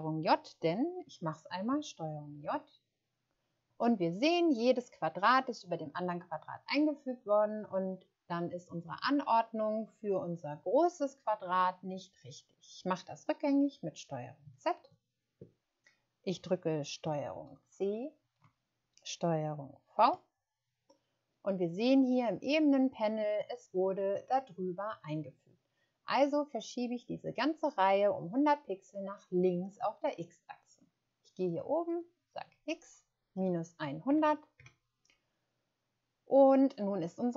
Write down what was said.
J, denn ich mache es einmal, Steuerung J. Und wir sehen, jedes Quadrat ist über dem anderen Quadrat eingefügt worden und dann ist unsere Anordnung für unser großes Quadrat nicht richtig. Ich mache das rückgängig mit Steuerung Z. Ich drücke Steuerung C, Steuerung V. Und wir sehen hier im Ebenenpanel, es wurde darüber eingefügt. Also verschiebe ich diese ganze Reihe um 100 Pixel nach links auf der X-Achse. Ich gehe hier oben, sage X, minus 100. Und nun ist unser